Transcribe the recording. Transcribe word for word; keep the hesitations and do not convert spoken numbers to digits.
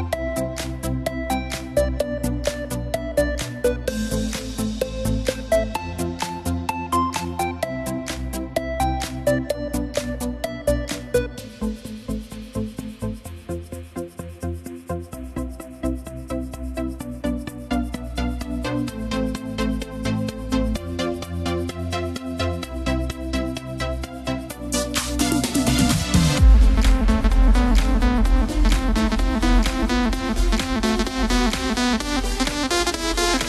(no speech)